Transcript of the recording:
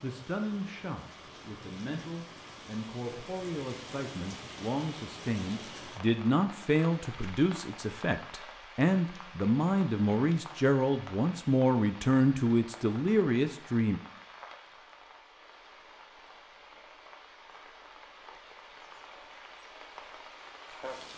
The stunning shock with the mental and corporeal excitement long sustained did not fail to produce its effect, and the mind of Maurice Gerald once more returned to its delirious dream.